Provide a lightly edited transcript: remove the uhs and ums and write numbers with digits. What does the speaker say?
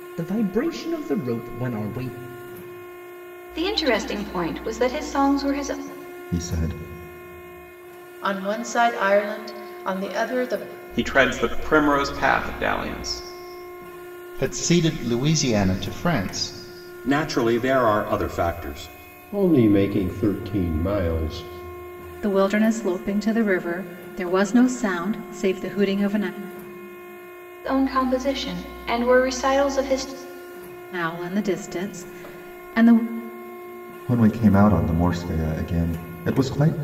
The vibration of the rope went our way. The interesting point was that his songs were his own, he said. On one side Ireland, on the other He treads the primrose path of dalliance. Had ceded Louisiana to France. Naturally, there are other factors. Only making 13 miles. The wilderness sloping to the river, there was no sound save the hooting of an own composition, and were recitals of his owl in the distance, and When we came out on the Morskaya again, it was quite